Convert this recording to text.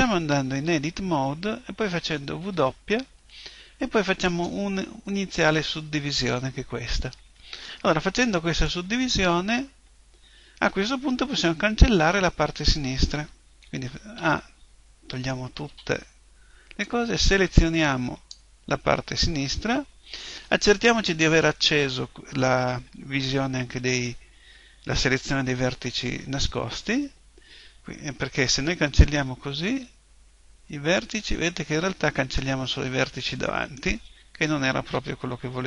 stiamo andando in Edit Mode e poi facendo W e poi facciamo un'iniziale suddivisione, che è questa. Allora, facendo questa suddivisione, a questo punto possiamo cancellare la parte sinistra. Quindi togliamo tutte le cose, selezioniamo la parte sinistra, accertiamoci di aver acceso la visione anche la selezione dei vertici nascosti, perché se noi cancelliamo così i vertici, vedete che in realtà cancelliamo solo i vertici davanti, che non era proprio quello che volevo.